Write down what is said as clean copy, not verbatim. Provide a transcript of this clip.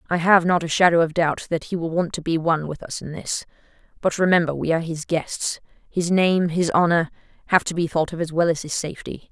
I have not a shadow of doubt that he will want to be one with us in this. But remember, we are his guests. His name, his honor, have to be thought of as well as his safety.